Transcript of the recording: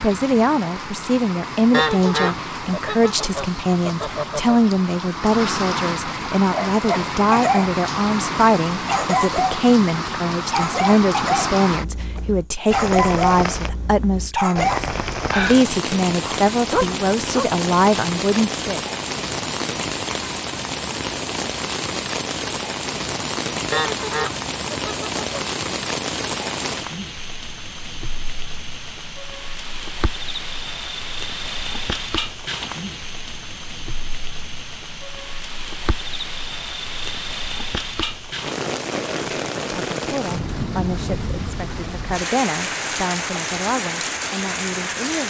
Presidiano, perceiving their imminent danger, encouraged his companions, telling them they were better soldiers and ought rather to die under their arms fighting, as it became men of courage, than surrender to the Spaniards, who would take away their lives with utmost torments. Of these he commanded several to be roasted alive on wooden sticks. On the ships expected for Cartagena, bound for Nicaragua, and not meeting any of